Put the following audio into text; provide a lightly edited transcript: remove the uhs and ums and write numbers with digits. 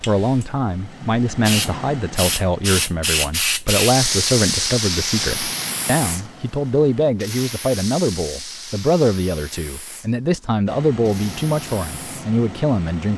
For a long time, Midas managed to hide the telltale ears from everyone, but at last the servant discovered the secret. Down, he told Billy Beg that he was to fight another bull, the brother of the other two, and that this time the other bull would be too much for him, and he would kill him and drink